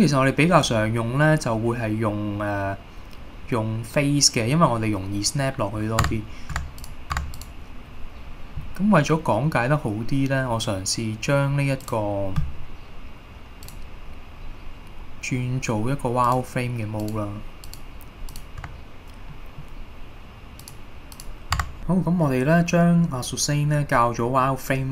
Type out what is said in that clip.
其實我哋比較常用咧就會係用 face 嘅，因為我哋容易 snap 落去多啲。咁為咗講解得好啲咧，我嘗試將呢一個轉做一個 wireframe 嘅 mode 啦。好，咁我哋咧將阿 Suzanne 咧教咗 wireframe